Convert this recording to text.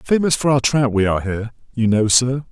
Famous for our trout we are here, you know, sir.